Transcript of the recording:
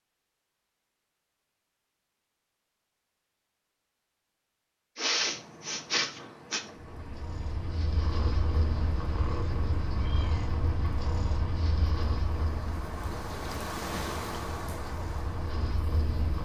(no speech)